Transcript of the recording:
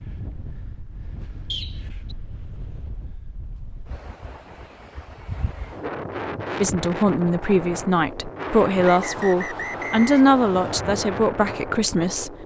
Risen to haunt them the previous night, brought here last fall, and another lot that it brought back at Christmas,